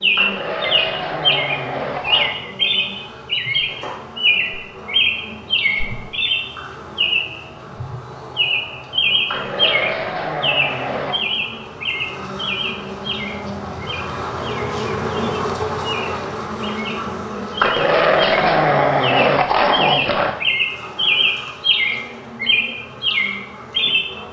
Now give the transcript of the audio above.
(no speech)